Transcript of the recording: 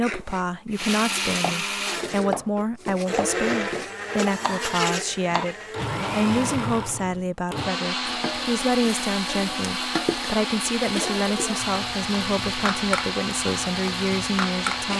No, Papa, you cannot spare me. And what's more, I won't be spared. Then after a pause, she added, I am losing hope sadly about Frederick. He is letting us down gently, but I can see that Mr. Lennox himself has no hope of hunting up the witnesses under years and years of time.